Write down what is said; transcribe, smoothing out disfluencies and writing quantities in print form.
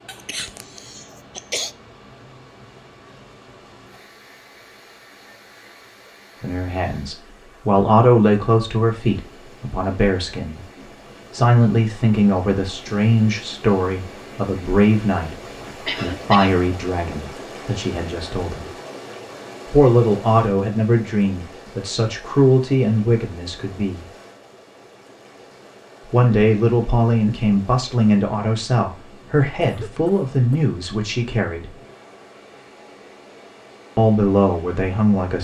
in her hands, while Otto lay close to her feet upon a bearskin, silently thinking over the strange story of a brave knight and a fiery dragon that she had just told him. Poor little Otto had never dreamed that such cruelty and wickedness could be. One day little Pauline came bustling into Otto's cell, her head full of the news which she carried. All below where they hung like a